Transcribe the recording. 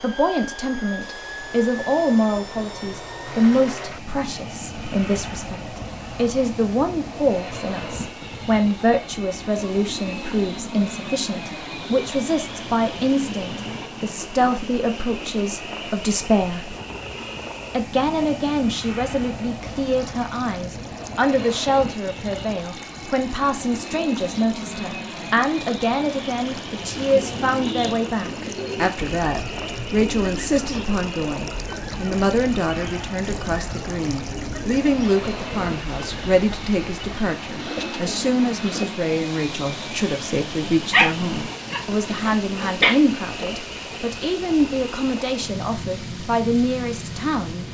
A buoyant temperament is of all moral qualities the most precious in this respect. It is the one force in us, when virtuous resolution proves insufficient, which resists by instinct the stealthy approaches of despair. Again and again she resolutely cleared her eyes under the shelter of her veil when passing strangers noticed her, and again the tears found their way back. After that, Rachel insisted upon going, and the mother and daughter returned across the green, leaving Luke at the farmhouse ready to take his departure as soon as Mrs. Ray and Rachel should have safely reached their home. It was the hand-in-hand inn crowded, but even the accommodation offered by the nearest town